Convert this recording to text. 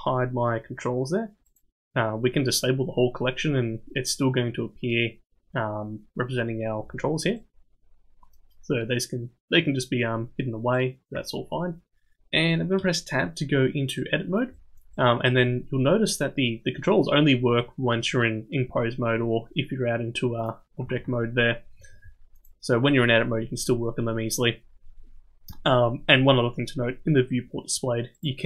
hide my controls there, we can disable the whole collection and it's still going to appear representing our controls here. So they can just be hidden away. That's all fine. And I'm going to press Tab to go into edit mode. And then you'll notice that the controls only work once you're in pose mode, or if you're out into object mode there. So when you're in edit mode, you can still work on them easily. And one other thing to note, in the viewport displayed, you